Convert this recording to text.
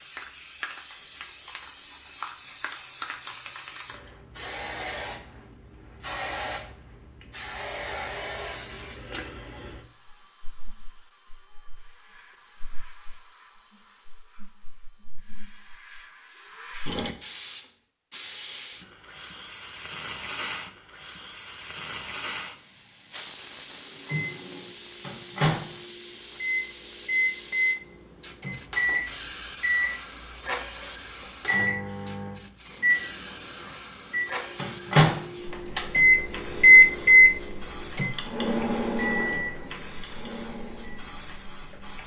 (no speech)